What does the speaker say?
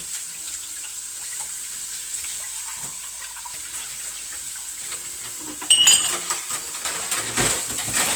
(no speech)